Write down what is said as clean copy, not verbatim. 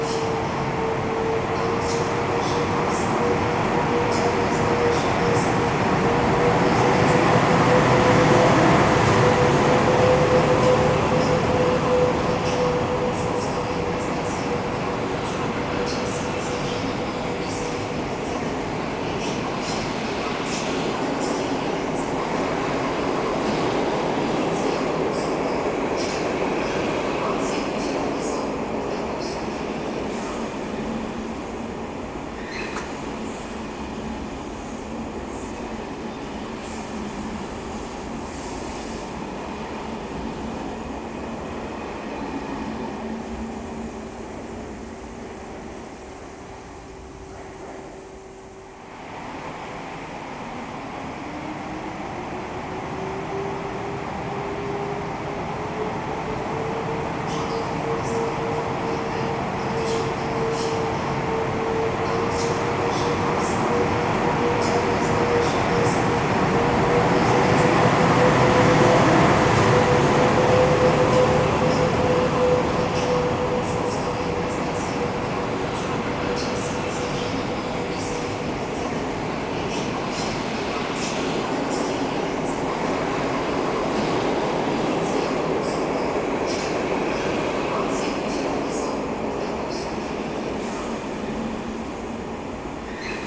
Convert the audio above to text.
(no speech)